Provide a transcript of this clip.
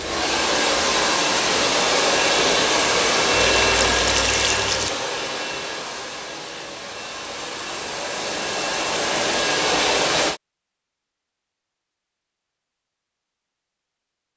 (no speech)